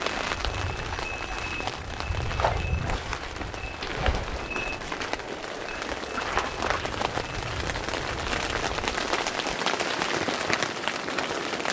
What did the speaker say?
(no speech)